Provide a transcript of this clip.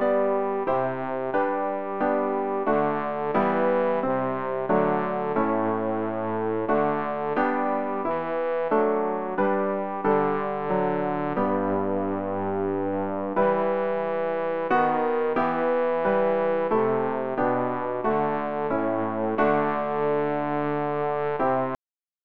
(no speech)